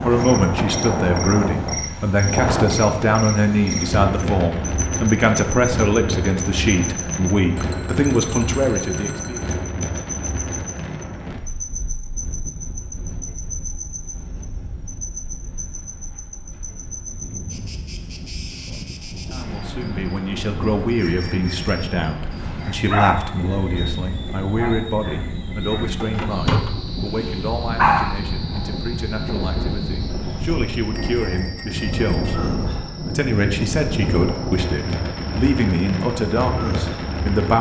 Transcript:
For a moment she stood there brooding, and then cast herself down on her knees beside the form, and began to press her lips against the sheet and weep. The thing was contrary to the experience. Time will soon be when you shall grow weary of being stretched out. And she laughed melodiously. My wearied body and overstrained mind awakened all my imagination into preternatural activity. Surely she would cure him if she chose. At any rate, she said she could, wished it, leaving me in utter darkness, in the